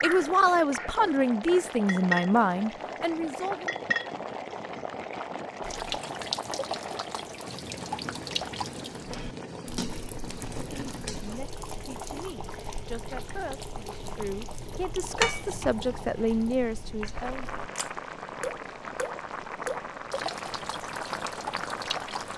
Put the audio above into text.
It was while I was pondering these things in my mind and resolving... Just at first, it is true, he had discussed the subjects that lay nearest to his own.